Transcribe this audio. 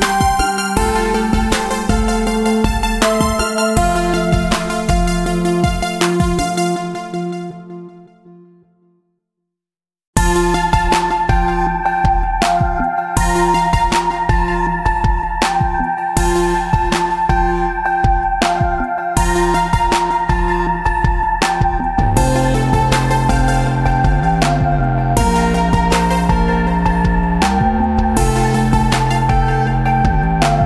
(no speech)